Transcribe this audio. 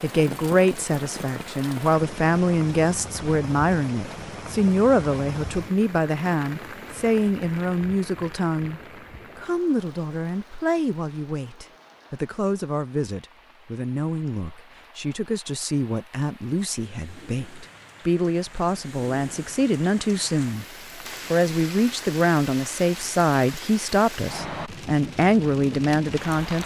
It gave great satisfaction, and while the family and guests were admiring it, Señora Vallejo took me by the hand, saying in her own musical tongue, "Come, little daughter, and play while you wait." At the close of our visit, with a knowing look, she took us to see what Aunt Lucy had baked. Speedily as possible, and succeeded none too soon. For as we reached the ground on the safe side, he stopped us, and angrily demanded the contents